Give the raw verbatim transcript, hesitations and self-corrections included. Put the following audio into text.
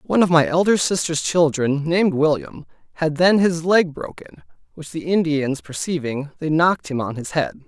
One of my elder sister's children, named William, had then his leg broken, which the Indians perceiving, they knocked him on his head.